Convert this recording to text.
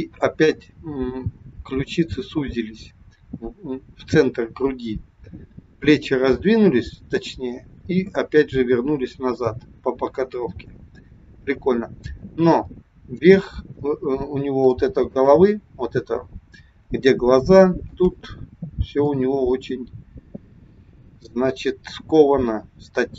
опять ключицы сузились в центр груди. Плечи раздвинулись, точнее, и опять же вернулись назад по покадровке. Прикольно. Но верх у него вот это головы, вот это где глаза, тут все у него очень, значит, сковано, статично.